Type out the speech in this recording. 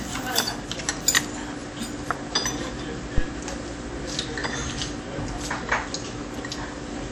(no speech)